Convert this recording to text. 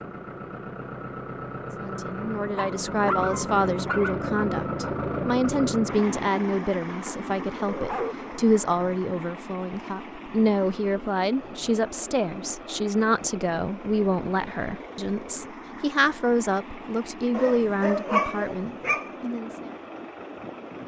Nor did I describe all his father's brutal conduct, my intentions being to add no bitterness, if I could help it, to his already overflowing cup. "No," he replied, "she's upstairs. She's not to go. We won't let her." He half rose up, looked eagerly around the apartment, and then said,